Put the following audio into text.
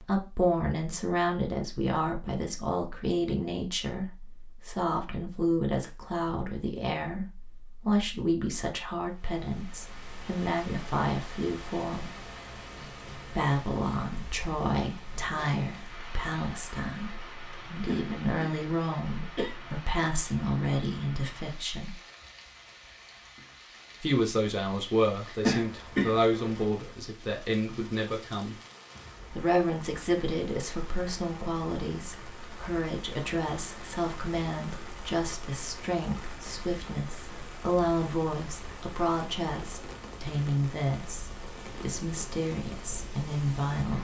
Upborne and surrounded as we are by this all creating nature, soft and fluid as a cloud or the air, why should we be such hard pedants and magnify a few forms? Babylon, Troy, Tyre, Palestine, and even early Rome were passing already into fiction. Few as those hours were, they seemed to those on board as if their end would never come. The reverence exhibited is for personal qualities: courage, address, self-command, justice, strength, swiftness, a loud voice, a broad chest. Taming this is mysterious and inviolate.